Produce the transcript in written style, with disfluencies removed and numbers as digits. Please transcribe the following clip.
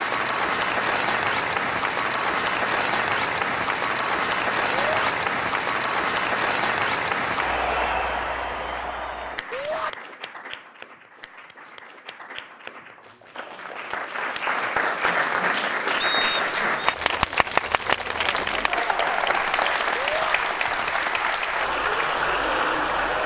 (no speech)